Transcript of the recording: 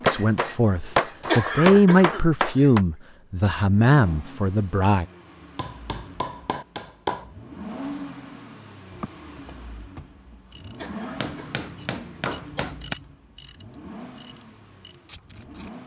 went forth that they might perfume the hammam for the bride.